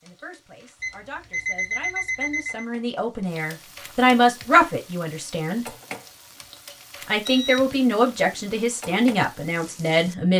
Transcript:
In the first place, our doctor says that I must spend the summer in the open air, that I must rough it, you understand. I think there will be no objection to his standing up, announced Ned, amid